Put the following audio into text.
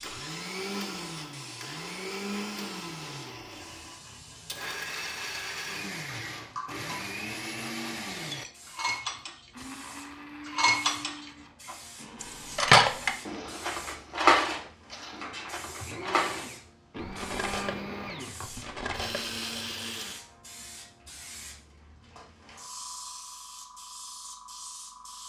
(no speech)